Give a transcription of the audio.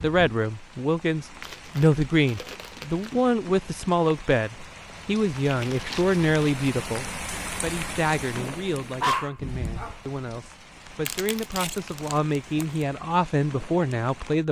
The red room. Wilkins. No, the green. The one with the small oak bed. He was young, extraordinarily beautiful, but he staggered and reeled like a drunken man. Everyone else. But during the process of lawmaking, he had often, before now, played the